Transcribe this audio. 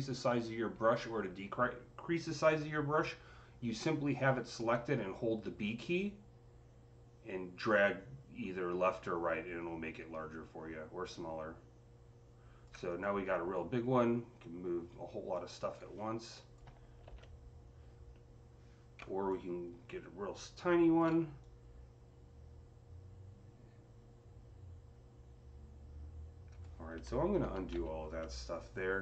the size of your brush or to decrease the size of your brush, you simply have it selected and hold the B key and drag either left or right, and it'll make it larger for you or smaller. So now we got a real big one. We can move a whole lot of stuff at once. Or we can get a real tiny one. Alright, so I'm going to undo all of that stuff there.